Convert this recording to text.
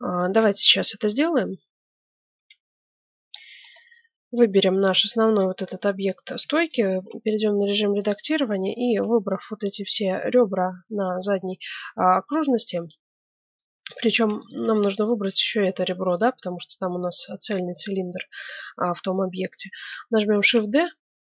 Давайте сейчас это сделаем. Выберем наш основной вот этот объект стойки, перейдем на режим редактирования и, выбрав вот эти все ребра на задней окружности, причем нам нужно выбрать еще это ребро, да, потому что там у нас цельный цилиндр в том объекте. Нажмем Shift-D